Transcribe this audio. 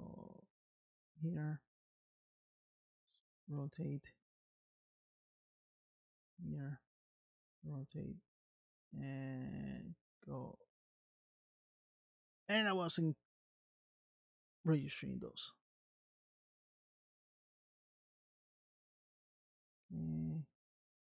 here, rotate here, rotate, and go. And I wasn't registering those. Okay.